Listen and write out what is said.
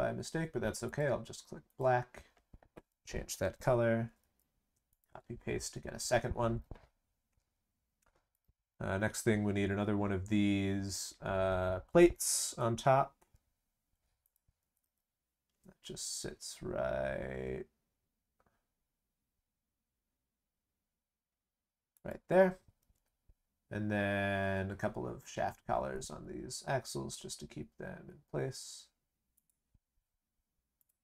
by mistake, but that's okay. I'll just click black, change that color, copy paste to get a second one. Next thing, we need another one of these plates on top. That just sits right there. And then a couple of shaft collars on these axles just to keep them in place.